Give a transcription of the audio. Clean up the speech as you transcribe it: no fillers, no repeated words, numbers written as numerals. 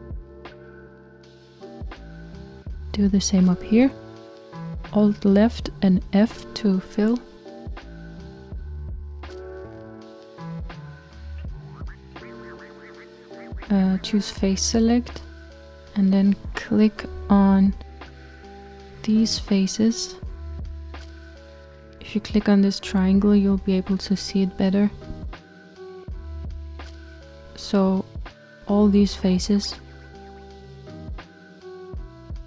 Do the same up here. Alt left and F to fill. Choose face select and then click on these faces. If you click on this triangle, you'll be able to see it better. So all these faces.